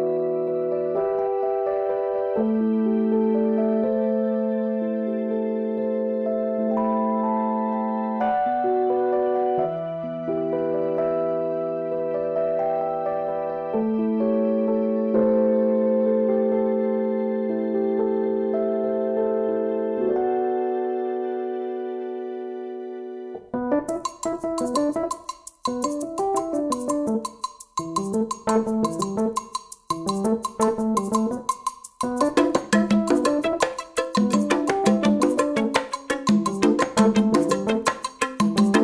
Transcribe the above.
(no speech)